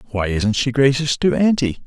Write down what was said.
Why isn't she gracious to Auntie?